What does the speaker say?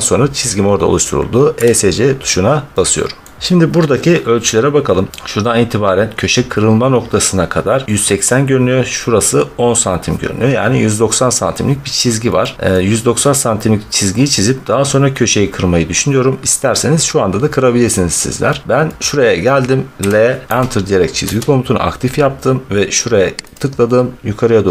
sonra çizgim orada oluşturuldu. ESC tuşuna basıyorum. Şimdi buradaki ölçülere bakalım. Şuradan itibaren köşe kırılma noktasına kadar 180 görünüyor. Şurası 10 santim görünüyor. Yani 190 santimlik bir çizgi var. 190 santimlik çizgiyi çizip daha sonra köşeyi kırmayı düşünüyorum. İsterseniz şu anda da kırabilirsiniz sizler. Ben şuraya geldim. L Enter diyerek çizgi komutunu aktif yaptım ve şuraya tıkladım. Yukarıya doğru